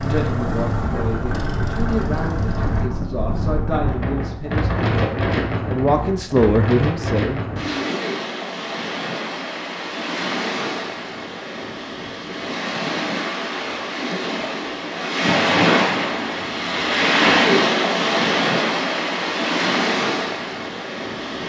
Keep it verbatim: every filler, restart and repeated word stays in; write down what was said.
Gentlemen, welcome back to the round of faces off. So I've got your wheels spinning and walking slower. Heard him say.